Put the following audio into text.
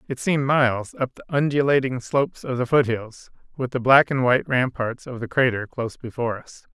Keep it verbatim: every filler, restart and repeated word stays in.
It seemed miles up the undulating slopes of the foothills, with the black and white ramparts of the crater close before us.